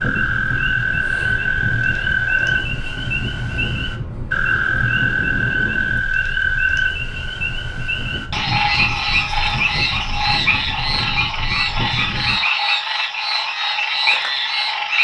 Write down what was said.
(no speech)